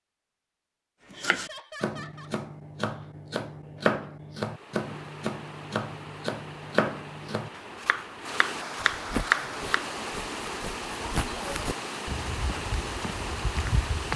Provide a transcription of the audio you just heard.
(no speech)